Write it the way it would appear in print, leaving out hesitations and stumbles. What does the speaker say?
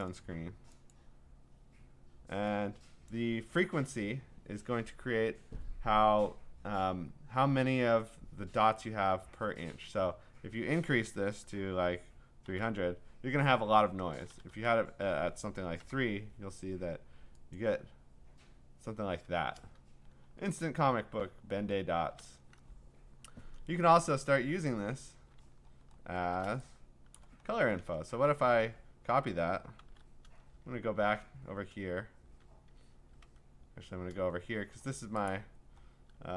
on screen. And the frequency is going to create how many of the dots you have per inch. So if you increase this to like 300, you're going to have a lot of noise. If you had it at something like 3, you'll see that you get something like that. Instant comic book Ben-Day dots. You can also start using this as color info. So what if I copy that? I'm going to go back over here. Actually, I'm going to go over here because this is my